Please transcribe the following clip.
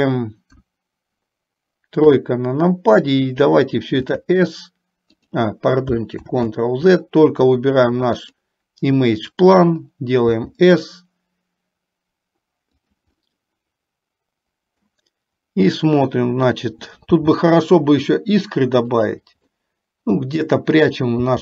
тройка на нампаде. И давайте все это Ctrl-Z. Только выбираем наш Image план. Делаем S. И смотрим, значит, тут бы хорошо бы еще искры добавить. Ну, где-то прячем наш